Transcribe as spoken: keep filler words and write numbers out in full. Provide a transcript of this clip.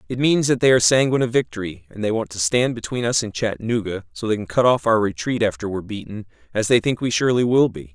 It means that they are sanguine of victory, and they want to stand between us and Chattanooga so they can cut off our retreat after we're beaten, as they think we surely will be.